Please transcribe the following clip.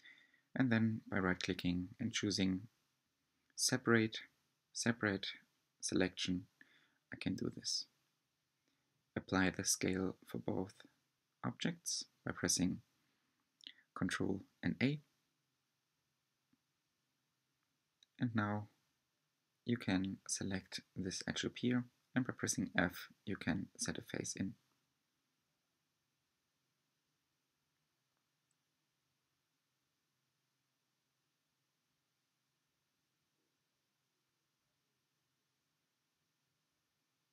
And then by right-clicking and choosing separate selection, I can do this. Apply the scale for both objects by pressing Ctrl and A. And now you can select this edge up here, and by pressing F you can set a face in.